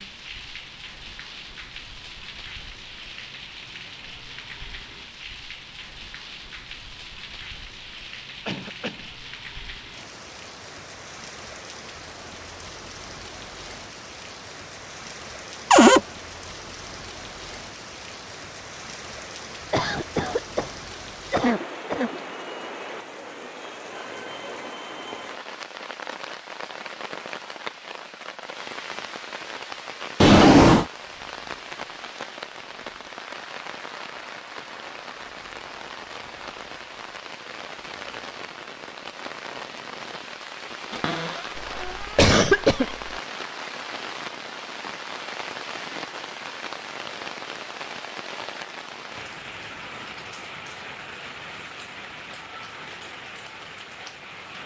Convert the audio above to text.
(no speech)